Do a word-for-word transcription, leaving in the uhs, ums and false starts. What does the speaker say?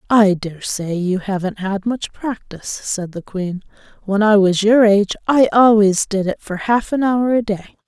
"I dare say you haven't had much practice," said the Queen. "When I was your age, I always did it for half an hour a day."